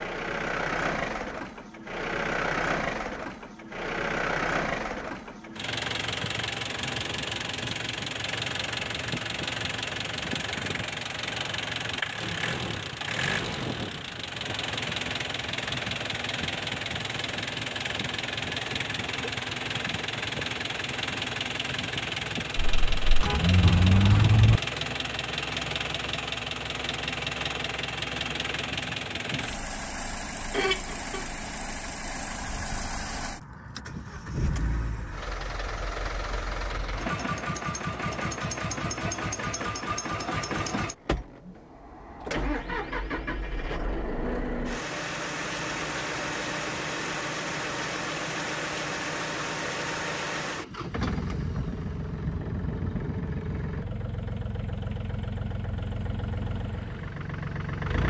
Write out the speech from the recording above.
(no speech)